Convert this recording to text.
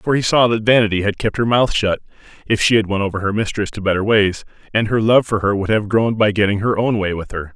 for he saw that vanity had kept her mouth shut if she had won over her mistress to better ways, and her love for her would have grown by getting her own way with her.